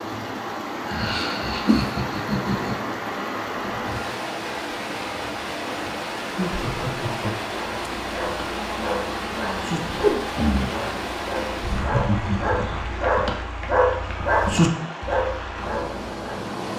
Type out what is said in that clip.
(no speech)